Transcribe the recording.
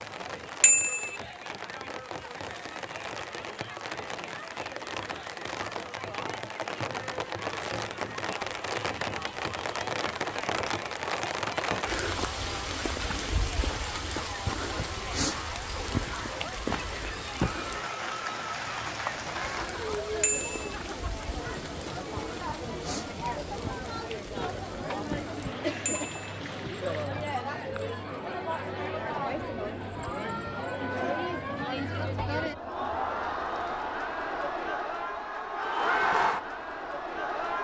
(no speech)